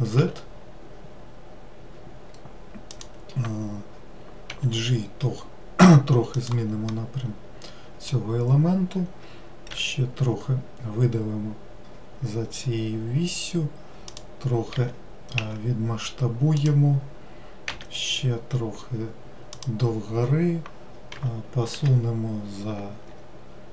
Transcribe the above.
Z, G трохи змінимо напрям цього елементу, ще трохи видавимо за цією віссю, трохи відмасштабуємо, ще трохи довгори, посунемо за